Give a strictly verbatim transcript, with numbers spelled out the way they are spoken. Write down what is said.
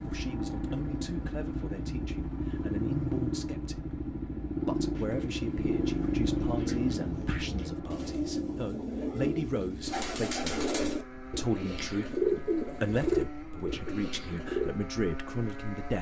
She was not only too clever for their teaching and an inborn skeptic, but wherever she appeared she produced parties and the passions of parties. Oh, Lady Rose faced him, told him the truth, and left him, which had reached him at Madrid chronicling the death